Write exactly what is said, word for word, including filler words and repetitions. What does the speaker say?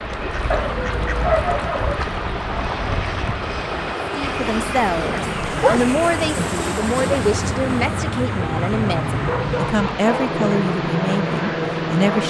For themselves. And the more they see, the more they wish to domesticate man and emancipate. Become every color you would be made in, and every